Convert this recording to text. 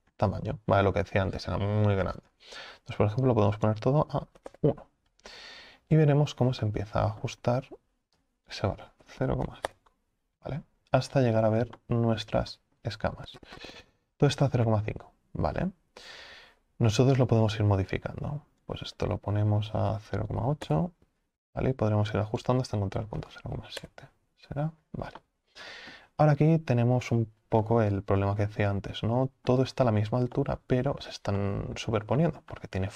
tamaño, ¿vale? Lo que decía antes, era muy grande. Entonces, por ejemplo, lo podemos poner todo a 1. Y veremos cómo se empieza a ajustar ese valor, 0,5, ¿vale? Hasta llegar a ver nuestras escamas. Todo está a 0,5, ¿vale? Nosotros lo podemos ir modificando. Pues esto lo ponemos a 0,8, ¿vale? Y podremos ir ajustando hasta encontrar el punto 0,7. ¿Será? Vale. Ahora aquí tenemos un poco el problema que decía antes, ¿no? Todo está a la misma altura, pero se están superponiendo, porque tiene